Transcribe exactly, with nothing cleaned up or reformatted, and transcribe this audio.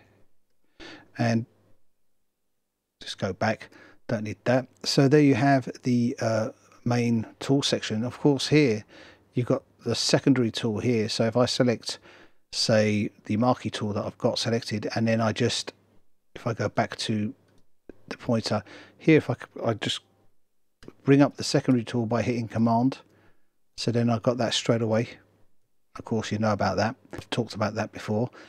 and just go back. Don't need that. So there you have the uh, main tool section. Of course, here you've got the secondary tool here. So if I select, say, the marquee tool that I've got selected, and then I just, if I go back to the pointer here, if I, I just bring up the secondary tool by hitting Command, so then I've got that straight away. Of course, you know about that. I've talked about that before.